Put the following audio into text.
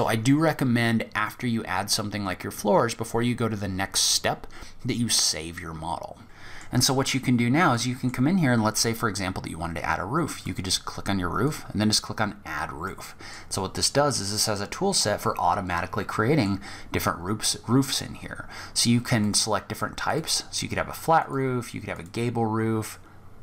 So I do recommend after you add something like your floors, before you go to the next step, that you save your model. And so what you can do now is you can come in here and let's say, for example, that you wanted to add a roof. You could just click on your roof and then just click on Add Roof. So what this does is this has a tool set for automatically creating different roofs in here. So you can select different types. So you could have a flat roof, you could have a gable roof,